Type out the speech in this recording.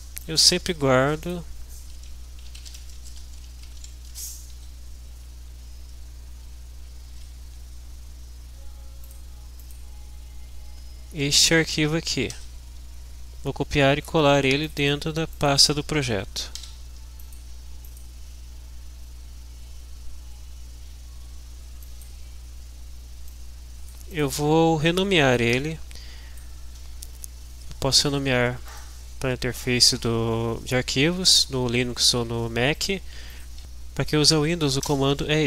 eu sempre guardo este arquivo aqui. Vou copiar e colar ele dentro da pasta do projeto. Eu vou renomear ele. Eu posso renomear para a interface de arquivos no Linux ou no Mac. Para quem usa Windows, o comando é